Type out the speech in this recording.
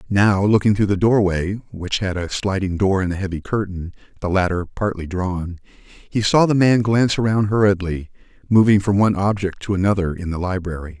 Now, looking through the doorway, which had a sliding door and a heavy curtain, the latter partly drawn, he saw the man glance around hurriedly, moving from one object to another in the library.